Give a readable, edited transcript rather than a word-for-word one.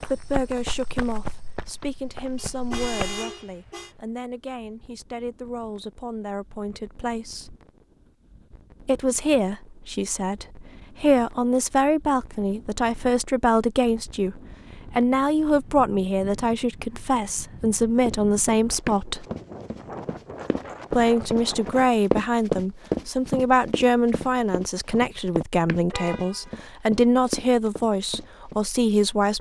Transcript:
But Burgo shook him off, speaking to him some word roughly, and then again he steadied the rolls upon their appointed place. "It was here," she said, "here on this very balcony that I first rebelled against you, and now you have brought me here that I should confess and submit on the same spot." Playing to Mr. Gray behind them something about German finances connected with gambling tables, and did not hear the voice or see his wife's